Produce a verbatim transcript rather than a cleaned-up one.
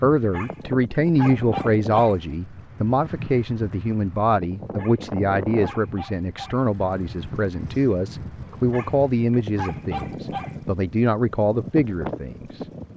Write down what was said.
Further, to retain the usual phraseology, the modifications of the human body, of which the ideas represent external bodies as present to us, we will call the images of things, though they do not recall the figure of things.